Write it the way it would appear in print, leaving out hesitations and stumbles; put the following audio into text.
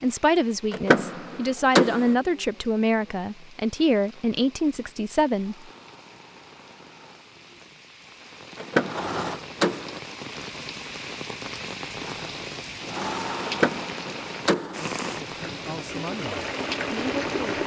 In spite of his weakness, he decided on another trip to America, and here, in 1867,